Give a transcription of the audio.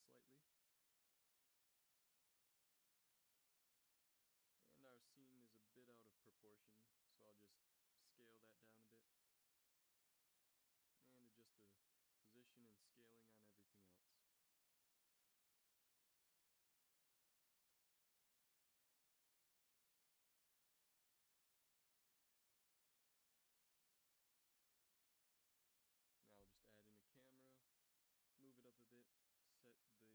slightly. And our scene is a bit out of proportion, so I'll just scale that down a bit. And adjust the position and scaling on everything else. Now I'll just add in a camera, move it up a bit, set the